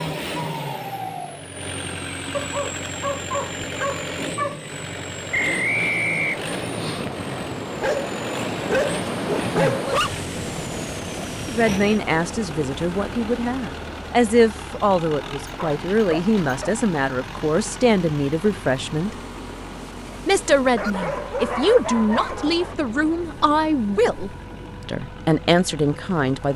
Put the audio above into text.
Redmane asked his visitor what he would have, as if, although it was quite early, he must, as a matter of course, stand in need of refreshment. Mr. Redmane, if you do not leave the room, I will. And answered in kind by